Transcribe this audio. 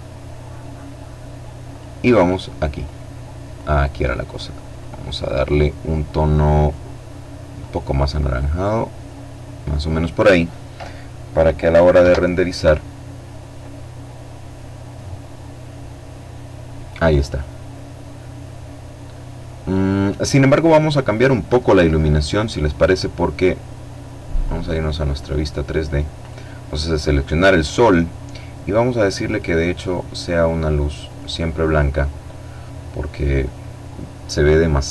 Y vamos aquí. Aquí era la cosa. Vamos a darle un tono un poco más anaranjado, más o menos por ahí, para que a la hora de renderizar, ahí está. Sin embargo, vamos a cambiar un poco la iluminación, si les parece, porque vamos a irnos a nuestra vista 3D. Vamos a seleccionar el sol y vamos a decirle que de hecho sea una luz siempre blanca, porque se ve demasiado